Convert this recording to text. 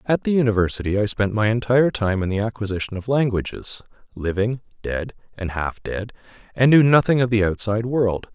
At the university, I spent my entire time in the acquisition of languages, living, dead, and half-dead, and knew nothing of the outside world.